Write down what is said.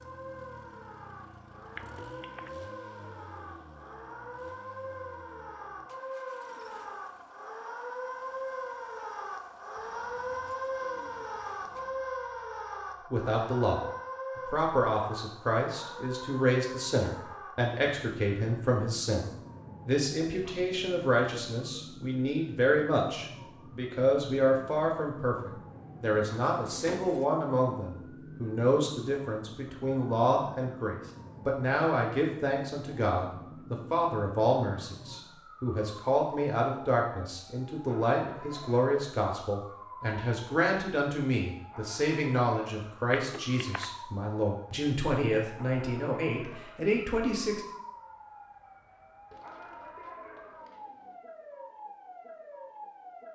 Without the law, the proper office of Christ is to raise the sinner and extricate him from his sin. This imputation of righteousness we need very much, because we are far from perfect. There is not a single one among them who knows the difference between law and grace. But now I give thanks unto God, the Father of all mercies, who has called me out of darkness into the light of his glorious gospel, and has granted unto me the saving knowledge of Christ Jesus my Lord. June 20th, 1908, at 8:26.